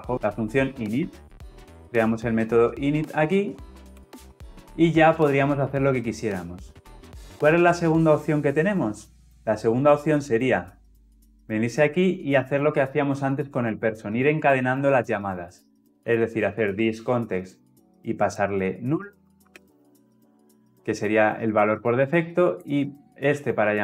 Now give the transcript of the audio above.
la función init, creamos el método init aquí y ya podríamos hacer lo que quisiéramos. ¿Cuál es la segunda opción que tenemos? La segunda opción sería venirse aquí y hacer lo que hacíamos antes con el person, ir encadenando las llamadas. Es decir, hacer thisContext y pasarle null, que sería el valor por defecto, y para llamar